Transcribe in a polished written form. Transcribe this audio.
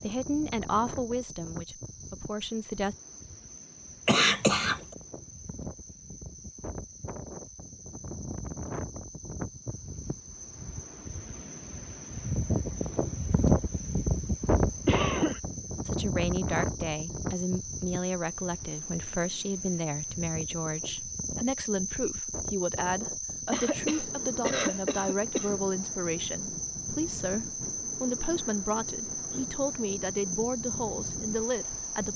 The hidden and awful wisdom which apportions the death. Such a rainy, dark day, as Amelia recollected when first she had been there to marry George. An excellent proof, he would add, of the truth of the doctrine of direct verbal inspiration. Please, sir, when the postman brought it, he told me that they'd bored the holes in the lid at the